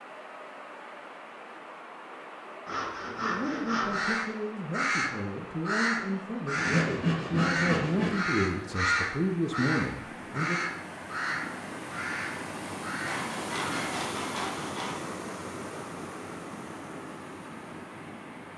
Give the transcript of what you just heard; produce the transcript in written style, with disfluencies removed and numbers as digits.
Particularly happy for her to land in front of the road. She has had nothing to eat since the previous morning, and